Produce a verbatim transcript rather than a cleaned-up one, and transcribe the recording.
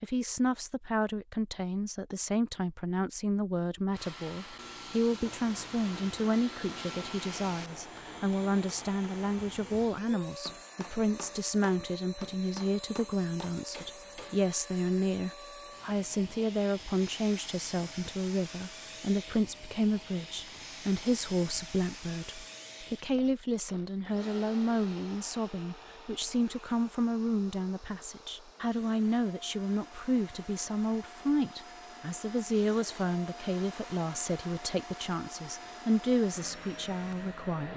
If he snuffs the powder it contains, at the same time pronouncing the word Metabor, he will be transformed into any creature that he desires, and will understand the language of all animals." The prince dismounted, and putting his ear to the ground answered, "Yes, they are near." Hyacinthia thereupon changed herself into a river, and the prince became a bridge, and his horse a blackbird. The Caliph listened and heard a low moaning and sobbing, which seemed to come from a room down the passage. "How do I know that she will not prove to be some old fright?" As the Vizier was firm, the Caliph at last said he would take the chances, and do as the screech owl required.